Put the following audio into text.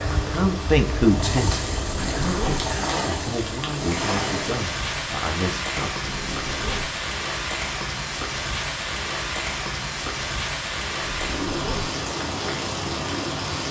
Can't think who sent. Can't get out or why this must be done. But I missed out.